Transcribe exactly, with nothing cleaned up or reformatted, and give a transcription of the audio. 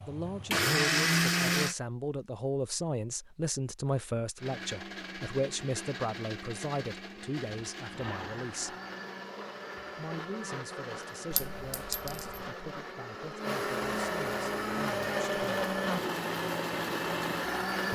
The largest audience that ever assembled at the Hall of Science listened to my first lecture, at which Mister Bradlow presided, two days after my release. My reasons for this decision were expressed at a public banquet in the Hall of Science.